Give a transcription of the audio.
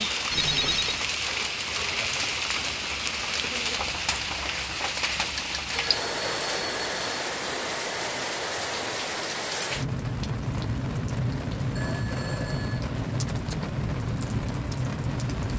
(no speech)